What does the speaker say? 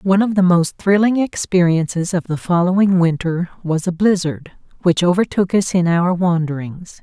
One of the most thrilling experiences of the following winter was a blizzard, which overtook us in our wanderings.